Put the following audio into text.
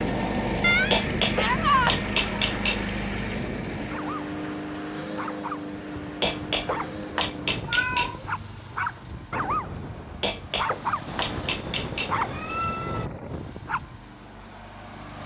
(no speech)